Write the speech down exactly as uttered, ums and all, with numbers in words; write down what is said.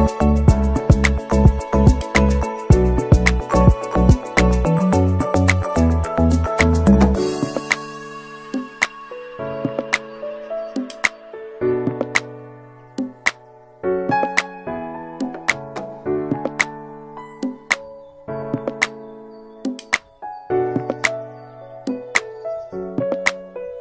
(no speech)